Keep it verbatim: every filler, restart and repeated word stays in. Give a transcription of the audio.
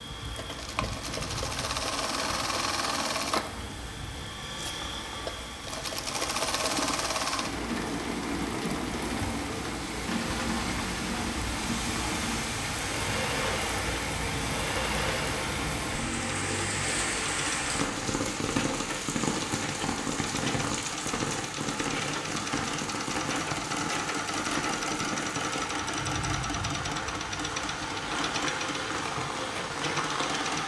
(no speech)